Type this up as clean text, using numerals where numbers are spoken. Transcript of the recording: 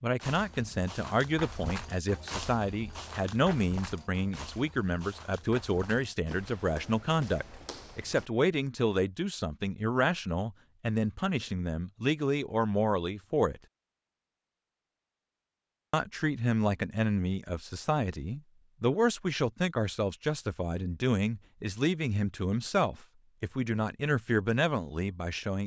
But I cannot consent to argue the point as if society had no means of bringing its weaker members up to its ordinary standards of rational conduct, except waiting till they do something irrational and then punishing them legally or morally for it. Not treat him like an enemy of society. The worst we shall think ourselves justified in doing is leaving him to himself, if we do not interfere benevolently by showing